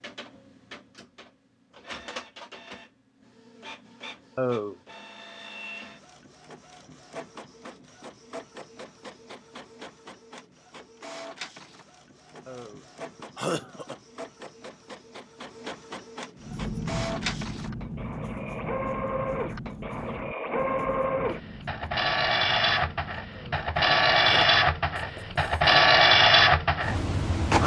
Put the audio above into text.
Oh.